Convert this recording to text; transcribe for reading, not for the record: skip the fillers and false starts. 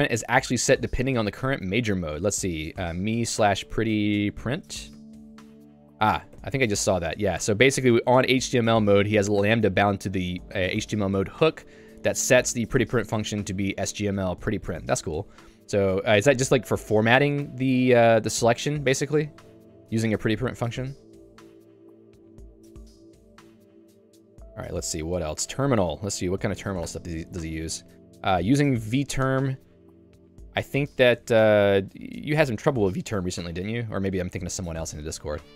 is actually set depending on the current major mode. Let's see, me/pretty print. I think I just saw that. Yeah, so basically on HTML mode, he has a lambda bound to the HTML mode hook that sets the pretty print function to be SGML pretty print. That's cool. So is that just like for formatting the selection, basically, using a pretty print function? All right, let's see what else. Terminal. Let's see what kind of terminal stuff does he use. Using vterm. I think that you had some trouble with vterm recently, didn't you? Or maybe I'm thinking of someone else in the Discord.